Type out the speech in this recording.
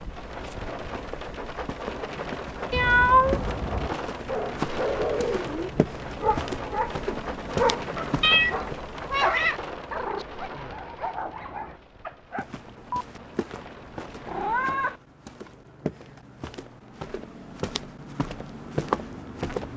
(no speech)